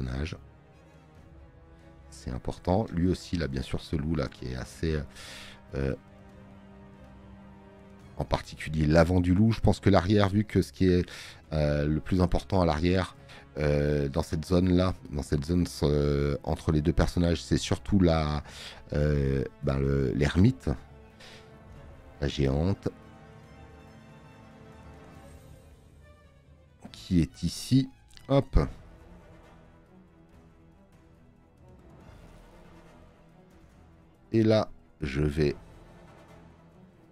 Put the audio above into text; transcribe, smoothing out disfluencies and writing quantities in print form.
personnage. C'est important. Lui aussi, là, bien sûr, ce loup là qui est assez... en particulier l'avant du loup. Je pense que l'arrière, vu que ce qui est le plus important à l'arrière, dans cette zone là, entre les deux personnages, c'est surtout l'ermite, la géante, qui est ici. Hop. Et là, je vais